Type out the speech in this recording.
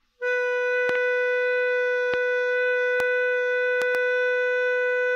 (no speech)